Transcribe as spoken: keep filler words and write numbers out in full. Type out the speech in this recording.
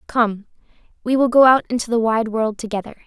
Come, we will go out into the wide world together.